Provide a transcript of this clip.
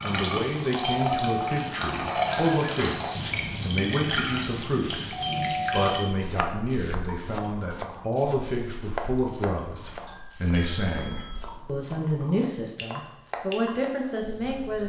On the way they came to a fig tree full of figs, and they went to eat the fruit. But when they got near, they found that all the figs were full of grubs, and they sang, "Was under the new system, but what difference does it make whether